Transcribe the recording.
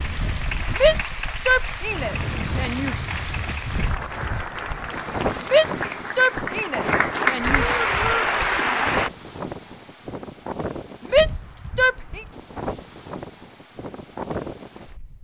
Mr. Penis, can you... Mr. Penis, can you... Mr. Penis...